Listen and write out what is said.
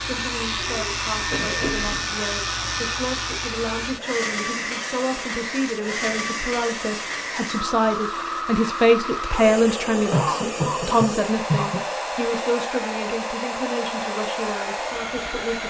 The floods which had allowed his children who had so often preceded a return to paralysis had subsided, and his face looked pale and tremulous. Tom said nothing. He was still struggling against his inclination to rush away. Marcus put Lucas